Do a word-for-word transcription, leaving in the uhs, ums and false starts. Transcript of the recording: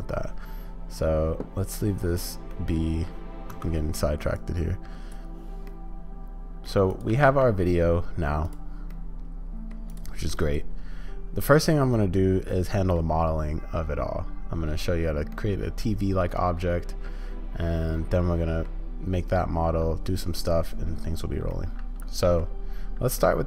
with that. So let's leave this be. I'm getting sidetracked here. So we have our video now, which is great. The first thing I'm going to do is handle the modeling of it all. I'm going to show you how to create a T V like object, and then we're going to make that model, do some stuff, and things will be rolling. So let's start with